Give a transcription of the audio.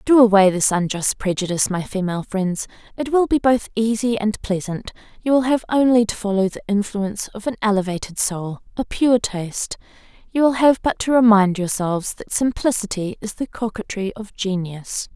Do away this unjust prejudice, my female friends. It will be both easy and pleasant. You will have only to follow the influence of an elevated soul, a pure taste. You will have but to remind yourselves that simplicity is the coquetry of genius.